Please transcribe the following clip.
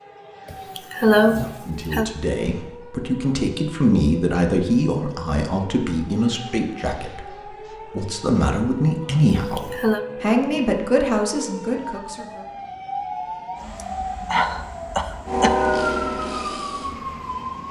Hello? Until today. But you can take it from me that either he or I ought to be in a straitjacket. What's the matter with me anyhow? Hello? Hang me, but good houses and good cooks are...